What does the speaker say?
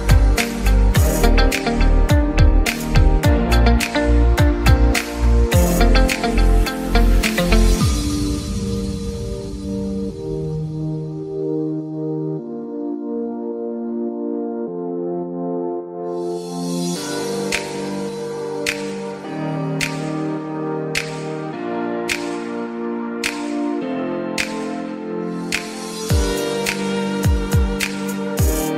(no speech)